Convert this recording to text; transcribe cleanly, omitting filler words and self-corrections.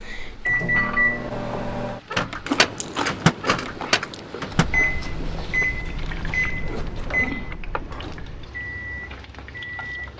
(no speech)